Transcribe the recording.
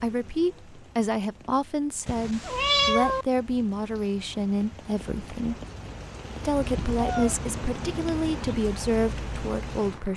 I repeat, as I have often said, let there be moderation in everything. Delicate politeness is particularly to be observed toward old persons.